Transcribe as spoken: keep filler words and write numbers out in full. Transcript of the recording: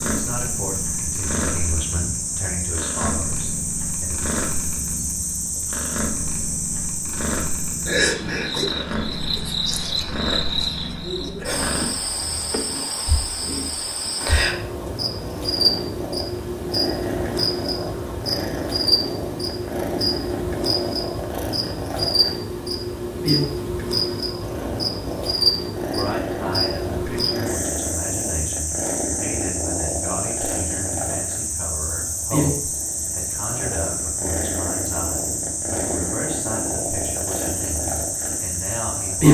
It's not important, continued the Englishman, turning to his followers.